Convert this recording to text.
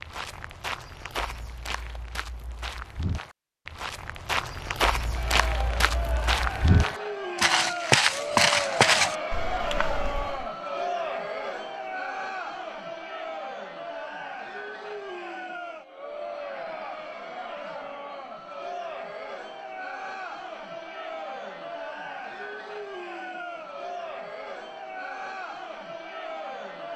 (no speech)